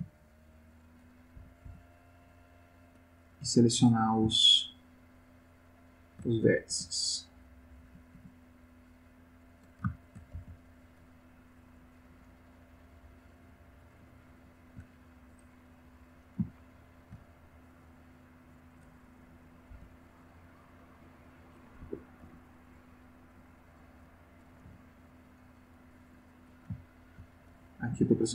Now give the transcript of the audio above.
e selecionar os vértices. Aqui eu estou